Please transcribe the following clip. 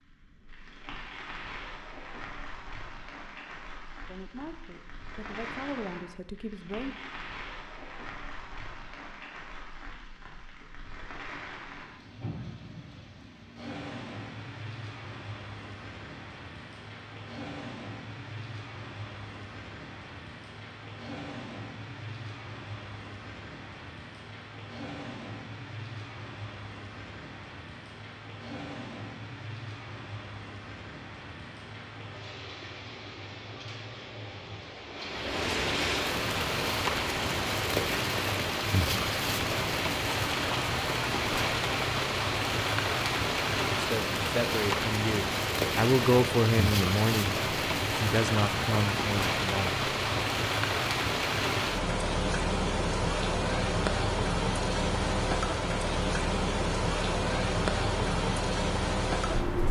Unutmaz ki. But what's all around us to keep us brave? Separate from you. I will go for him in the morning. He does not come tomorrow.